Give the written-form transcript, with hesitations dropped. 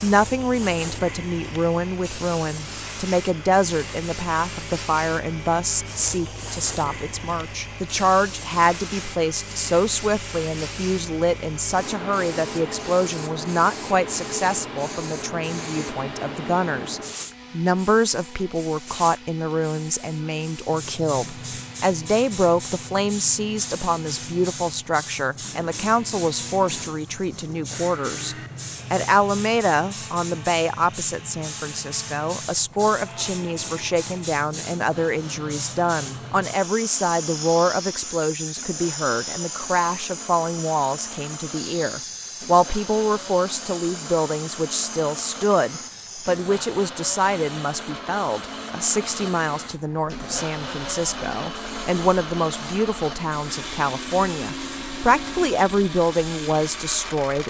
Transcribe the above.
Nothing remained but to meet ruin with ruin, to make a desert in the path of the fire and thus seek to stop its march. The charge had to be placed so swiftly and the fuse lit in such a hurry that the explosion was not quite successful from the trained viewpoint of the gunners. Numbers of people were caught in the ruins and maimed or killed. As day broke the flames seized upon this beautiful structure, and the council was forced to retreat to new quarters. At Alameda, on the bay opposite San Francisco, a score of chimneys were shaken down and other injuries done. On every side the roar of explosions could be heard, and the crash of falling walls came to the ear, while people were forced to leave buildings which still stood, but which it was decided must be felled. 60 miles to the north of San Francisco, and one of the most beautiful towns of California, practically every building was destroyed